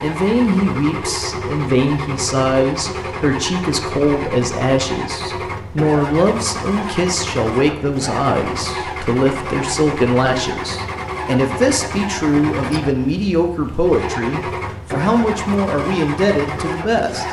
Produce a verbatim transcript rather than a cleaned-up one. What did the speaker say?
In vain he weeps, in vain he sighs, her cheek is cold as ashes, nor love's own kiss shall wake those eyes to lift their silken lashes. And if this be true of even mediocre poetry, for how much more are we indebted to the best?